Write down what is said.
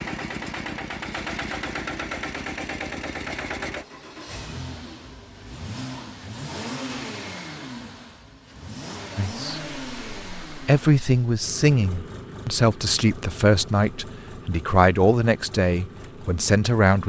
Everything was singing himself to sleep the first night, and he cried all the next day when sent around